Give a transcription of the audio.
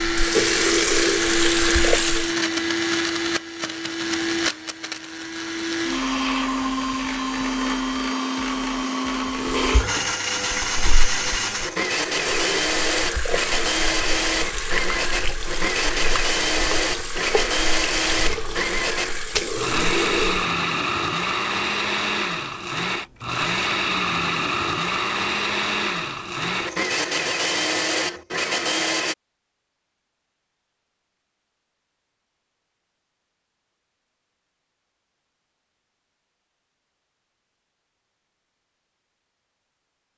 (no speech)